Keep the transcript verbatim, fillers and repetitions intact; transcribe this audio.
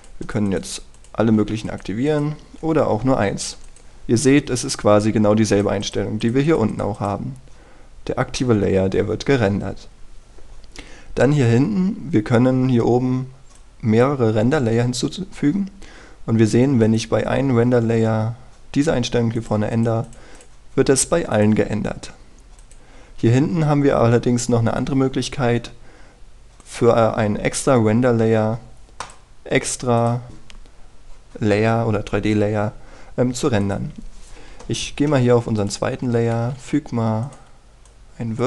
Wir können jetzt alle möglichen aktivieren oder auch nur eins. Ihr seht, es ist quasi genau dieselbe Einstellung, die wir hier unten auch haben. Der aktive Layer, der wird gerendert. Dann hier hinten, wir können hier oben mehrere Render-Layer hinzufügen. Und wir sehen, wenn ich bei einem Render-Layer diese Einstellung hier vorne ändere, wird es bei allen geändert. Hier hinten haben wir allerdings noch eine andere Möglichkeit, für einen extra Render-Layer extra Layer oder drei D Layer ähm, zu rendern. Ich gehe mal hier auf unseren zweiten Layer, füge mal ein